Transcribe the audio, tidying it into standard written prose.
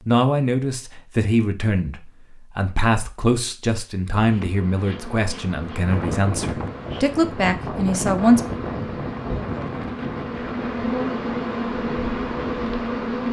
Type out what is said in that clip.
Now I noticed that he returned, and passed close just in time to hear Millard's question and Kennedy's answer. Dick looked back, and he saw once